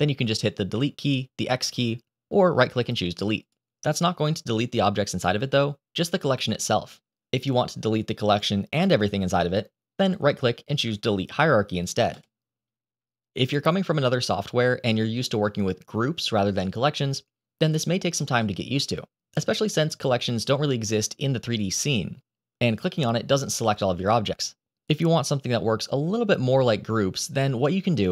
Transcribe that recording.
then you can just hit the delete key, the X key, or right-click and choose delete. That's not going to delete the objects inside of it though, just the collection itself. If you want to delete the collection and everything inside of it, then right-click and choose delete hierarchy instead. If you're coming from another software and you're used to working with groups rather than collections, then this may take some time to get used to, especially since collections don't really exist in the 3D scene, and clicking on it doesn't select all of your objects. If you want something that works a little bit more like groups, then what you can do